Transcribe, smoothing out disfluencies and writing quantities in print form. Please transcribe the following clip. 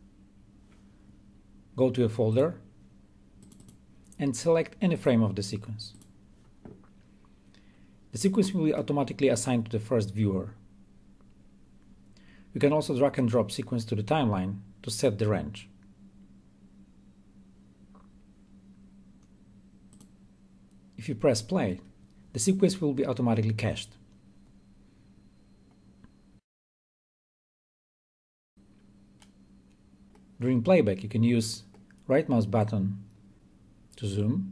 Go to a folder and select any frame of the sequence. The sequence will be automatically assigned to the first viewer. You can also drag and drop sequence to the timeline to set the range. If you press play, the sequence will be automatically cached. During playback, you can use right mouse button to zoom